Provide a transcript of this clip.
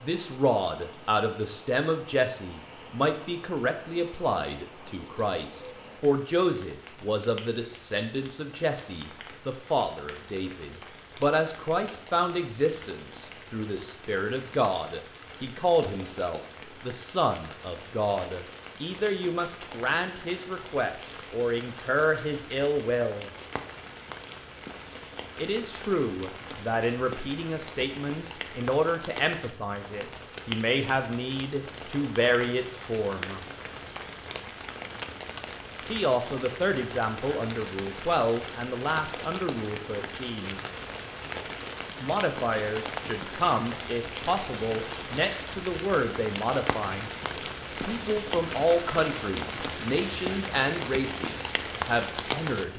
This rod out of the stem of Jesse might be correctly applied to Christ, for Joseph was of the descendants of Jesse, the father of David. But as Christ found existence through the Spirit of God, he called himself the Son of God. Either you must grant his request or incur his ill will. It is true that in repeating a statement, in order to emphasize it, he may have need to vary its form. See also the third example under Rule 12 and the last under Rule 13. Modifiers should come, if possible, next to the word they modify. People from all countries, nations, and races have entered